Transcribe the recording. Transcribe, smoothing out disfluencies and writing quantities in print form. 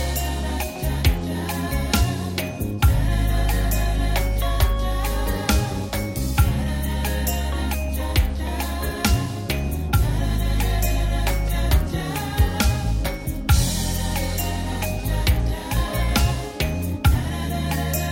(no speech)